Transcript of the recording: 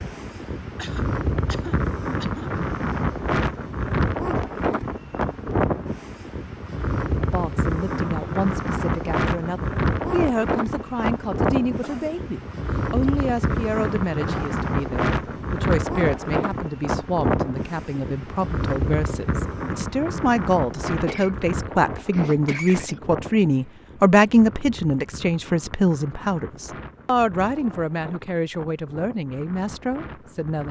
Barks and lifting out one specific after another. Here comes the crying contadini with her baby. Only ask Piero de Medici is to be there. The choice spirits may happen to be swamped in the capping of impromptu verses. It stirs my gall to see the toad-faced quack fingering the greasy quattrini, or bagging a pigeon in exchange for his pills and powders. Hard riding for a man who carries your weight of learning, eh, Mastro? Said Nelly.